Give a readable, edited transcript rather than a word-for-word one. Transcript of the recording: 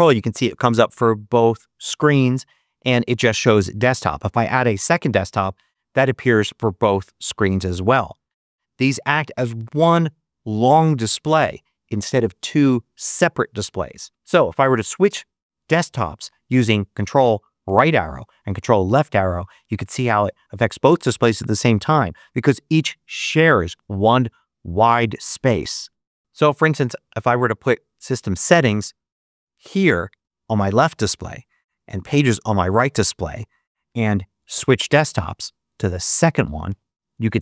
You can see it comes up for both screens and it just shows desktop. If I add a second desktop, that appears for both screens as well. These act as one long display instead of two separate displays. So if I were to switch desktops using Control right arrow and Control left arrow, you can see how it affects both displays at the same time because each shares one wide space. So for instance, if I were to put System Settings here on my left display and Pages on my right display and switch desktops to the second one, you could